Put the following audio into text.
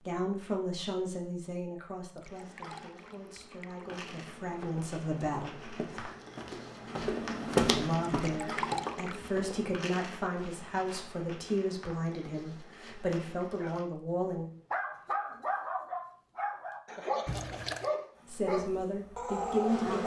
Down from the Champs-Élysées and across the Place de Concorde straggled the fragments of the battle. The mob there. At first he could not find his house, for the tears blinded him, but he felt along the wall and said his mother, begin to